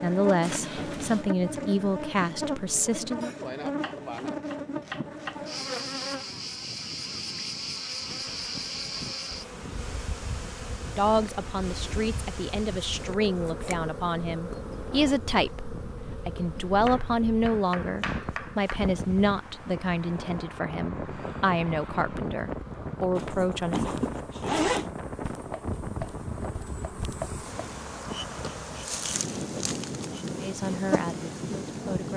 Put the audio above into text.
Nonetheless, something in its evil cast persistently. Dogs upon the streets at the end of a string look down upon him. He is a type. I can dwell upon him no longer. My pen is not the kind intended for him. I am no carpenter, or reproach on him. On her out of a field photograph.